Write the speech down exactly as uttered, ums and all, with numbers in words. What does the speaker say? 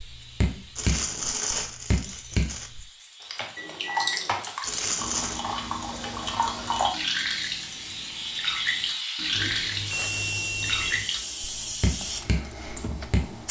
(no speech)